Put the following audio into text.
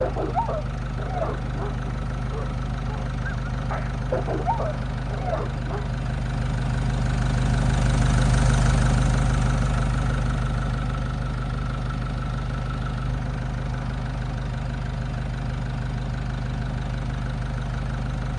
(no speech)